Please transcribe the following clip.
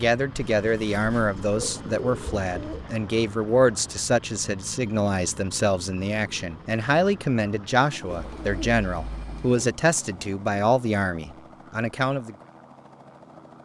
gathered together the armor of those that were fled, and gave rewards to such as had signalized themselves in the action, and highly commended Joshua, their general, who was attested to by all the army, on account of the